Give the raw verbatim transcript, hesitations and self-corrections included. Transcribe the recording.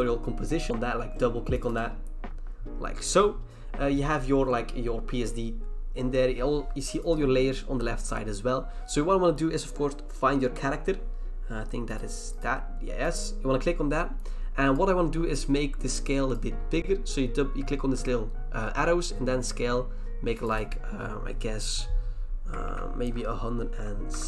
composition on that, like double click on that, like so. Uh, you have your like your P S D in there. You see all your layers on the left side as well. So what I want to do is, of course, find your character. uh, I think that is that. Yes, you want to click on that, and what I want to do is make the scale a bit bigger. So you, you click on this little uh, arrows and then scale, make like uh, I guess uh, maybe one hundred